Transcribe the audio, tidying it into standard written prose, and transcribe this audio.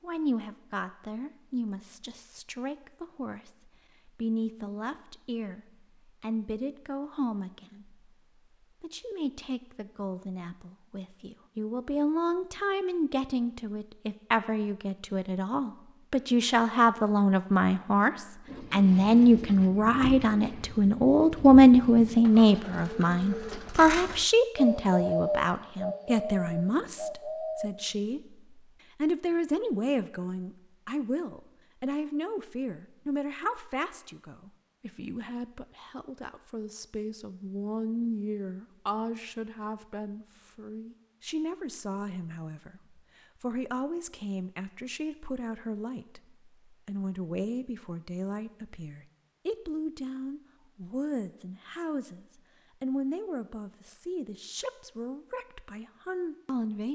When you have got there, you must just strike the horse beneath the left ear and bid it go home again. But you may take the golden apple with you. You will be a long time in getting to it, if ever you get to it at all. But you shall have the loan of my horse, and then you can ride on it to an old woman who is a neighbor of mine. Perhaps she can tell you about him." "Get there I must," said she, "and if there is any way of going, I will, and I have no fear, no matter how fast you go." "If you had but held out for the space of 1 year, I should have been free." She never saw him, however, for he always came after she had put out her light, and went away before daylight appeared. It blew down woods and houses, and when they were above the sea, the ships were wrecked by hundreds. All in vain